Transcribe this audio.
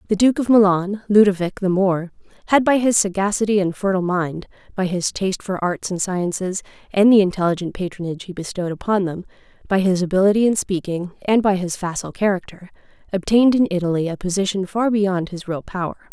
The Duke of Milan, Ludovic the Moor, had by his sagacity and fertile mind, by his taste for arts and sciences, and the intelligent patronage he bestowed upon them, by his ability in speaking, and by his facile character, obtained in Italy a position far beyond his real power.